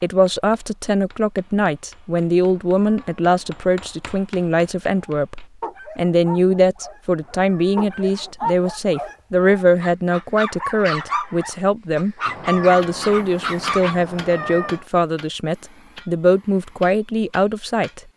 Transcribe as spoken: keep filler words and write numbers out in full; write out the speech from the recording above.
It was after ten o'clock at night when the old woman at last approached the twinkling lights of Antwerp, and they knew that, for the time being at least, they were safe. The river had now quite a current, which helped them, and while the soldiers were still having their joke with Father de Smet, the boat moved quietly out of sight.